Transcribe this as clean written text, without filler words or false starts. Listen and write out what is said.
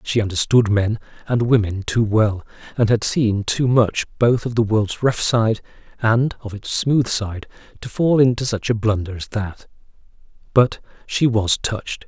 She understood men and women too well, and had seen too much both of the world's rough side and of its smooth side to fall into such a blunder as that. But she was touched.